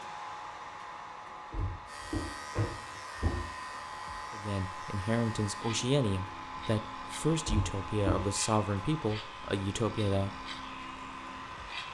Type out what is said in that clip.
Again, in Harrington's Oceanium, that first utopia of the sovereign people, a utopia that